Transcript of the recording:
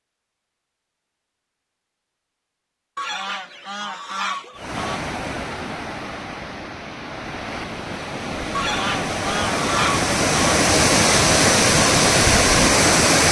(no speech)